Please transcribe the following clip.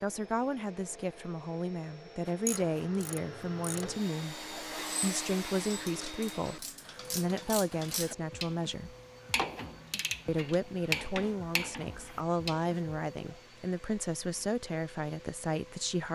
Now Sir Gawain had this gift from a holy man, that every day in the year, from morning to noon, his strength was increased threefold, and then it fell again to its natural measure. He made a whip made of 20 long snakes, all alive and writhing, and the princess was so terrified at the sight that she